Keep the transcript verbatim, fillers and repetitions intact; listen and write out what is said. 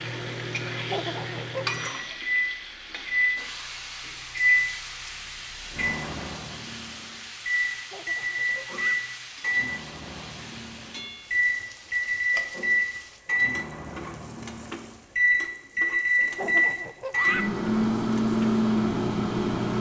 (no speech)